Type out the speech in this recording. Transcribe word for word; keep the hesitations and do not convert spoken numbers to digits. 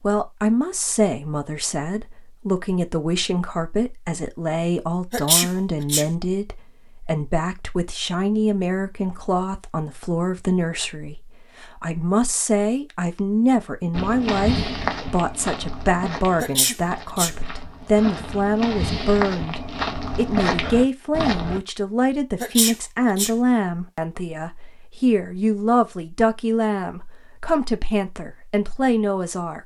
"Well, I must say," Mother said, looking at the wishing carpet as it lay all darned and mended and backed with shiny American cloth on the floor of the nursery, "I must say I've never in my life bought such a bad bargain as that carpet." Then the flannel was burned. It made a gay flame which delighted the phoenix and the lamb. "Panthea, here, you lovely ducky lamb, come to Panther and play Noah's Ark."